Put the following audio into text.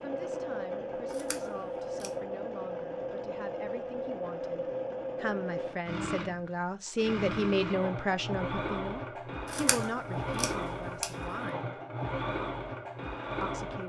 From this time, the prisoner resolved to suffer no longer, but to have everything he wanted. "Come, my friend," said Danglars, seeing that he made no impression on Peppino. "He will not refuse me a glass of wine." Intoxicated